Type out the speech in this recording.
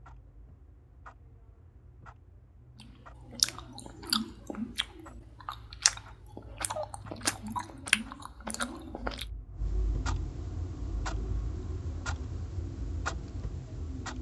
(no speech)